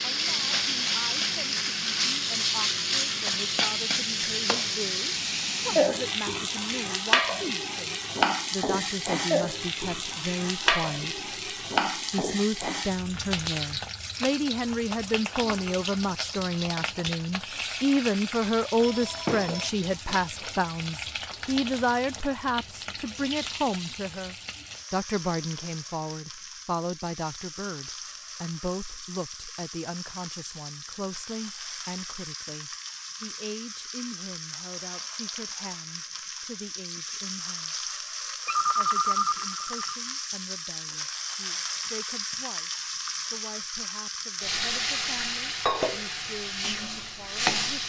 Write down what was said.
I imagine I tend to be an awkward when my father couldn't pay his bills. What does it matter to me what he thinks? The doctor says you must be kept very quiet. He smoothed down her hair. Lady Henry had been thorny over much during the afternoon. Even for her oldest friend she had passed bounds. He desired perhaps to bring it home to her. Dr. Barton came forward, followed by Dr. Bird, and both looked at the unconscious one closely and critically. The age in him held out secret hands to the age in her, as against encroaching and rebellious youth. Jacob's wife, the wife perhaps of the head of the family, you still mean to quarrel with